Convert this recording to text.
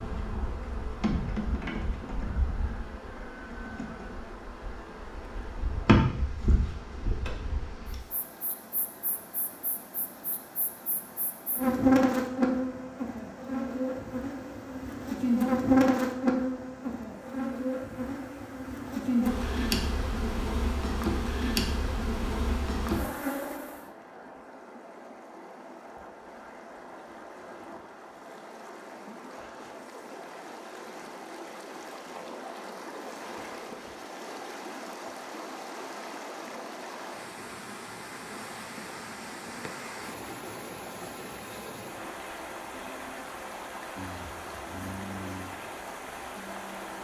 (no speech)